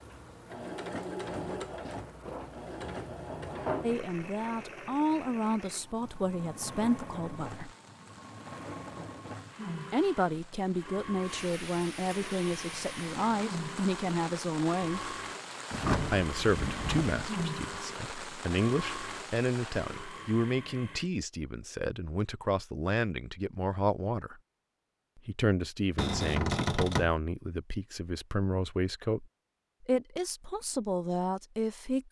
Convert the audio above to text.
And that all around the spot where he had spent the cold weather. Anybody can be good-natured when everything is exactly right, and he can have his own way. I am a servant of 2 masters, Stephen said. An English and an Italian. You were making tea, Stephen said, and went across the landing to get more hot water. He turned to Stephen, saying as he pulled down neatly the peaks of his primrose waistcoat, "It is possible that if he